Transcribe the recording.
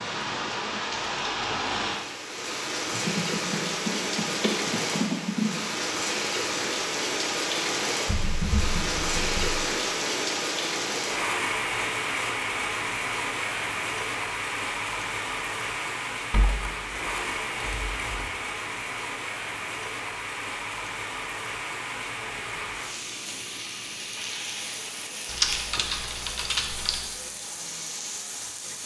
(no speech)